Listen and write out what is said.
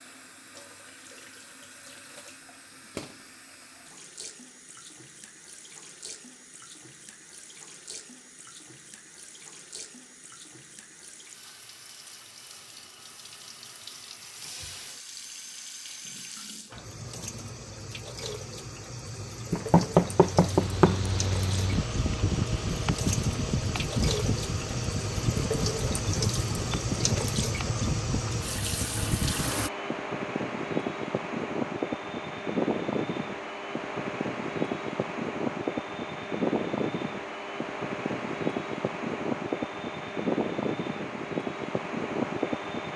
(no speech)